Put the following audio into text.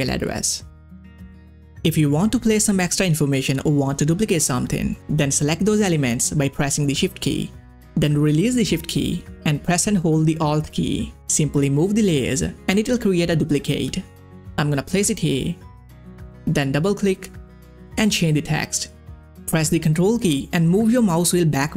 address. If you want to place some extra information or want to duplicate something, then select those elements by pressing the Shift key. Then release the Shift key and press and hold the Alt key. Simply move the layers and it will create a duplicate. I'm gonna place it here. Then double click and change the text. Press the Ctrl key and move your mouse wheel back